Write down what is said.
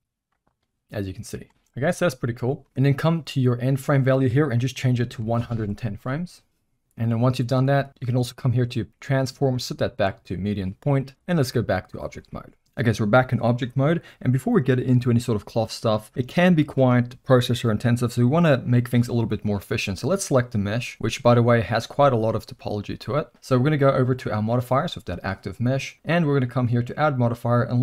as you can see. Okay, so that's pretty cool. And then come to your end frame value here and just change it to 110 frames. And then once you've done that, you can also come here to transform, set that back to median point, and let's go back to object mode. Okay, so we're back in object mode, and before we get into any sort of cloth stuff, it can be quite processor intensive, so we want to make things a little bit more efficient. So let's select the mesh, which by the way has quite a lot of topology to it. So we're going to go over to our modifiers with that active mesh, and we're going to come here to add modifier, and